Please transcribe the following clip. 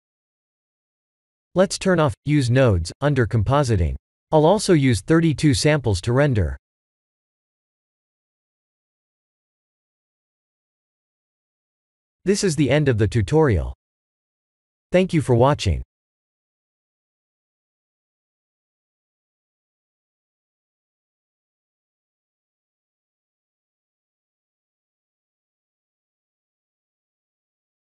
Let's turn off Use Nodes under Compositing. I'll also use 32 samples to render. This is the end of the tutorial. Thank you for watching.